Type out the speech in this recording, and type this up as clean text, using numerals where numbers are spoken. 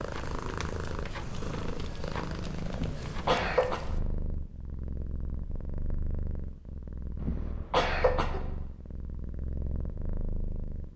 (no speech)